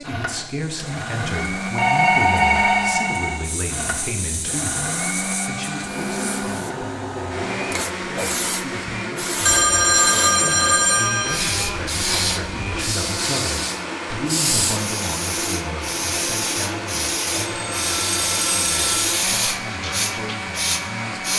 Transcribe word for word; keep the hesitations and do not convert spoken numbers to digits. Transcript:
You would scarcely enter when another woman, similarly laden, came in too, and she was posted